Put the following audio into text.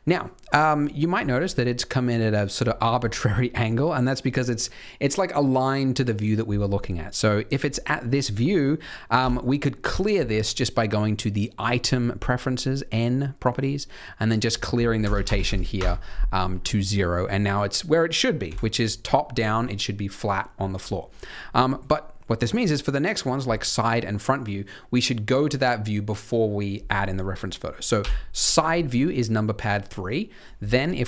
Now, you might notice that it's come in at a sort of arbitrary angle, and that's because it's like aligned to the view that we were looking at. So if it's at this view, we could clear this just by going to the item preferences, N properties, and then just clearing the rotation here to 0. And now it's where it should be, which is top down. It should be flat on the floor. But what this means is for the next ones, like side and front view, we should go to that view before we add in the reference photo. So side view is number pad 3. Then if